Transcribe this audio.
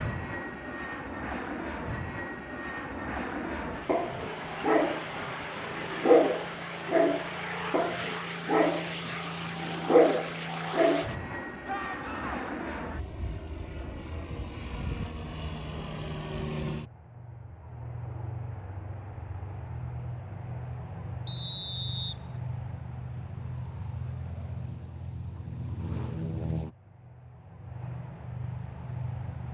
(no speech)